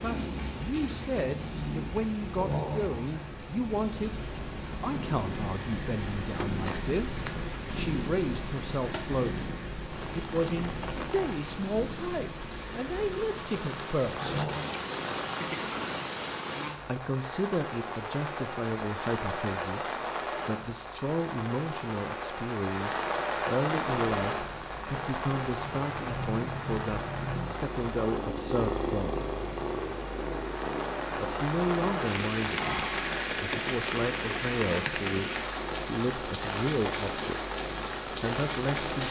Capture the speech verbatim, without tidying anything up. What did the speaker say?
But you said that when you got going, you wanted... I can't argue bending down like this. She raised herself slowly. It was in very small type, and I missed it at first. I consider it a justifiable hypothesis that the strong emotional experience early in life had become the starting point for the secondary observed form. But he no longer minded, as it was like a veil through which he looked at real objects, and that left him